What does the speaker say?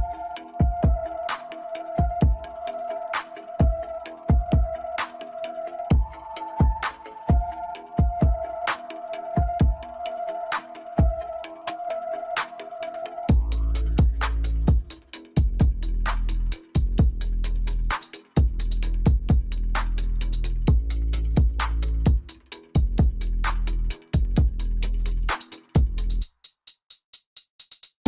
(no speech)